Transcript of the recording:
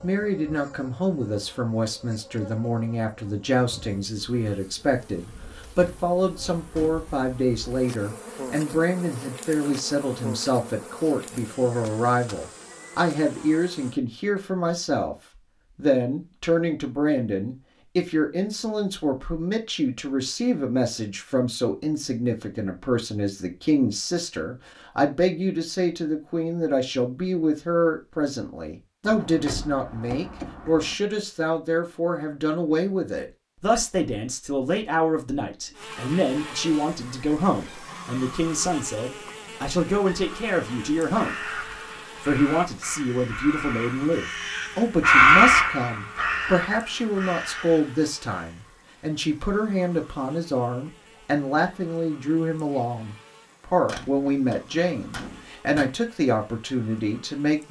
Mary did not come home with us from Westminster the morning after the joustings as we had expected, but followed some 4 or 5 days later, and Brandon had fairly settled himself at court before her arrival. "I have ears and can hear for myself." Then, turning to Brandon, "If your insolence will permit you to receive a message from so insignificant a person as the king's sister, I beg you to say to the queen that I shall be with her presently. Thou didst not make, nor shouldst thou therefore have done away with it." Thus they danced till a late hour of the night, and then she wanted to go home, and the king's son said, "I shall go and take care of you to your home," for he wanted to see where the beautiful maiden lived. "Oh, but you must come. Perhaps she will not scold this time." And she put her hand upon his arm, and laughingly drew him along, when we met Jane, and I took the opportunity to make